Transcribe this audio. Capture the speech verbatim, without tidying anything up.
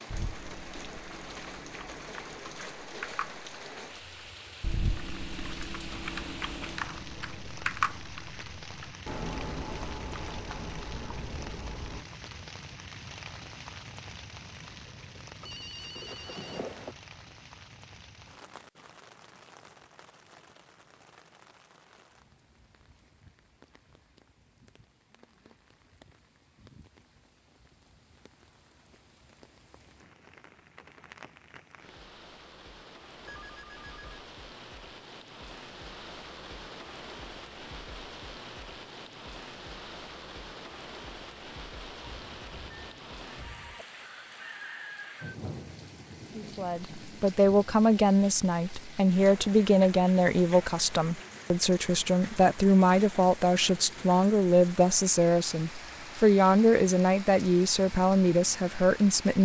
He fled, but they will come again this night, and here to begin again their evil custom. Said Sir Tristram, that through my default thou shouldst longer live thus a Saracen, for yonder is a knight that ye, Sir Palomides, have hurt and smitten